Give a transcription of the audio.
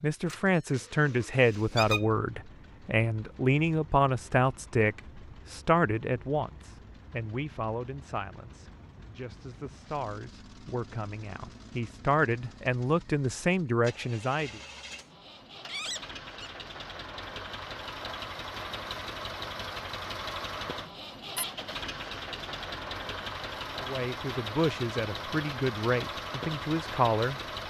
Mr. Francis turned his head without a word, and, leaning upon a stout stick, started at once, and we followed in silence, just as the stars were coming out. He started and looked in the same direction as I did. Away through the bushes at a pretty good rate, keeping to his collar,